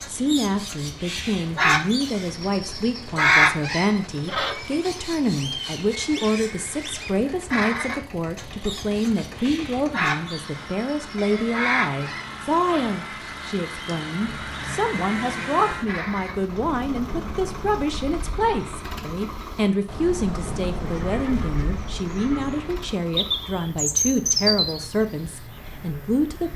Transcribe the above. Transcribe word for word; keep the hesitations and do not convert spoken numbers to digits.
Soon after, the king, who knew that his wife's weak point was her vanity, gave a tournament at which he ordered the six bravest knights of the court to proclaim that Queen Glowhand was the fairest lady alive. "Sire," she exclaimed, "someone has robbed me of my good wine and put this rubbish in its place." And refusing to stay for the wedding dinner, she remounted her chariot, drawn by two terrible serpents, and flew to the